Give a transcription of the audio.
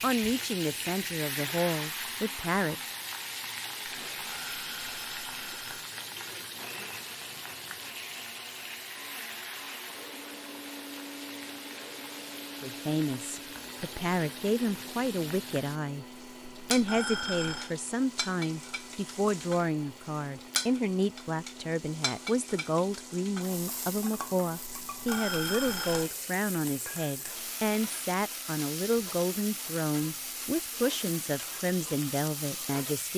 On reaching the center of the hall, it parrots. Famous, the parrot gave him quite a wicked eye, and hesitated for some time before drawing a card. In her neat black turban hat was the gold-green wing of a macaw. He had a little gold crown on his head, and sat on a little golden throne with cushions of crimson velvet. Majesty